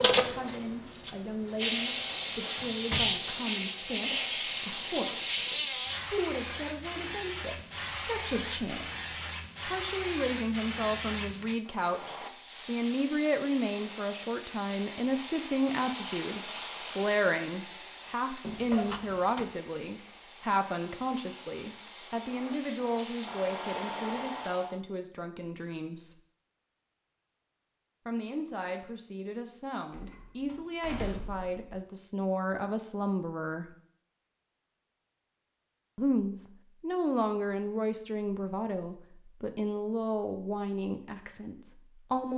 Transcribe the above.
There had been a young lady betrayed by a common scamp, a horse. Who would have said a word against it? Such a chance! Partially raising himself from his reed couch, the inebriate remained for a short time in a sitting attitude, glaring, half interrogatively, half unconsciously, at the individual whose voice had intruded itself into his drunken dreams. From the inside proceeded a sound, easily identified as the snore of a slumberer. Holmes, no longer in roistering bravado, but in low, whining accents, almost